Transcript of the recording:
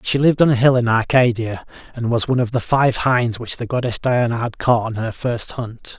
She lived on a hill in Arcadia, and was one of the 5 hinds which the goddess Diana had caught on her first hunt.